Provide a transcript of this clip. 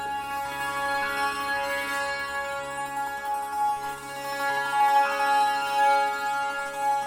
(no speech)